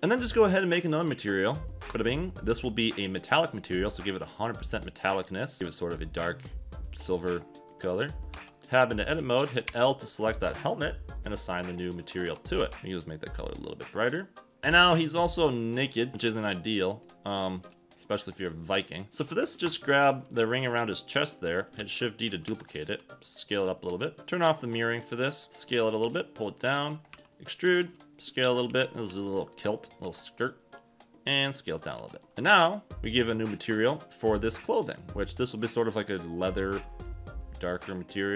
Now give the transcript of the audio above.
And then just go ahead and make another material. Bada bing. This will be a metallic material, so give it 100% metallicness. Give it sort of a dark silver color. Tab into edit mode, hit L to select that helmet and assign the new material to it. You just make that color a little bit brighter. And now he's also naked, which isn't ideal, especially if you're a Viking. So for this, just grab the ring around his chest there, hit Shift D to duplicate it, scale it up a little bit. Turn off the mirroring for this, scale it a little bit, pull it down, extrude, scale a little bit. This is a little kilt, a little skirt, and scale it down a little bit. And now we give a new material for this clothing, which this will be sort of like a leather, darker material.